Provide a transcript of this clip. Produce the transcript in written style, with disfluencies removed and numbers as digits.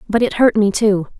But it hurt me too.